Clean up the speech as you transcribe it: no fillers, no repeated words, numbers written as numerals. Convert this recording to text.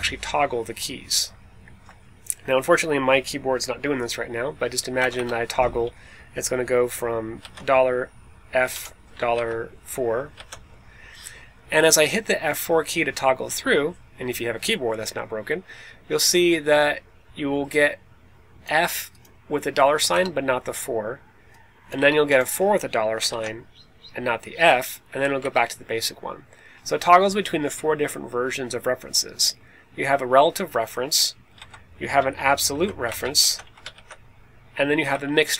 actually toggle the keys. Now unfortunately my keyboard's not doing this right now, but just imagine that I toggle, it's going to go from $F, $4, and as I hit the F4 key to toggle through, and if you have a keyboard that's not broken, you'll see that you will get F with the $, but not the 4, and then you'll get a 4 with a $, and not the F, and then it'll go back to the basic one. So it toggles between the 4 different versions of references. You have a relative reference, you have an absolute reference, and then you have a mixed